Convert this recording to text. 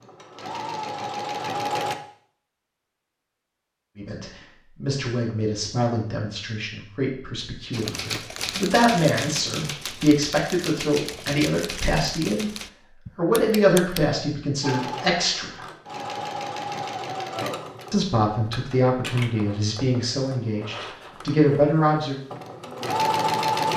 Mr. Wegg made a smiling demonstration of great perspicuity. With that man, sir, be expected to throw any other capacity in? Or would any other capacity be considered extra? Mrs. Boffin took the opportunity of his being so engaged to get a better observation